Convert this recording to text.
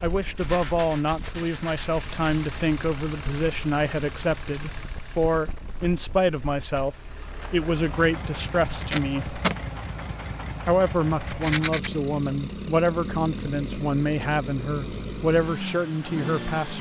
I wished above all not to leave myself time to think over the position I had accepted, for, in spite of myself, it was a great distress to me. However much one loves a woman, whatever confidence one may have in her, whatever certainty her past